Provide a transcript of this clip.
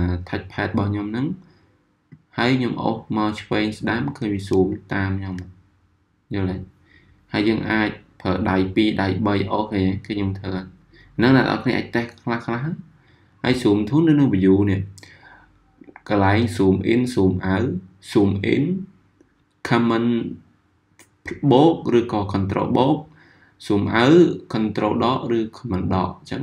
touchpad bao nhiêu nắng hay nhung ốp màu quay đám khơi xuống tam nhau như là hay dân ai phở đại pi đại bay ok cái nhung thờ nó là ở cái attack khá hay xuống thú nó ví dụ nè cái lại xuống in xuống áo xuống in command bốt rồi có control bốt xuống áo control đó rồi command đó chẳng